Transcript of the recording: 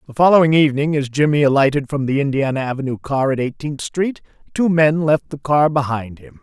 The following evening, as Jimmy alighted from the Indiana Avenue car at 18th Street, 2 men left the car behind him.